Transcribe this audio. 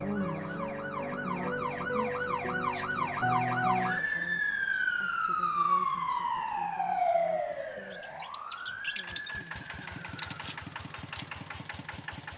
homeland, but markets have not taken much care to enlighten adults as to the relationship between the Mr. and Mrs. Thornton. So let's do not try again.